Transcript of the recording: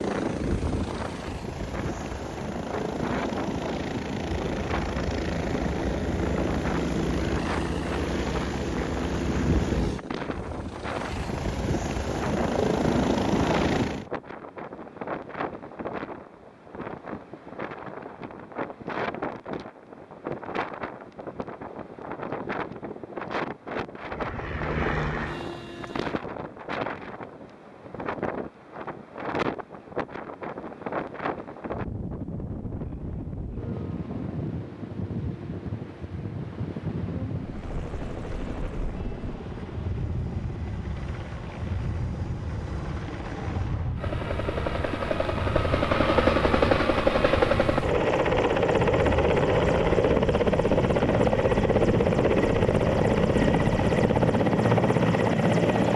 (no speech)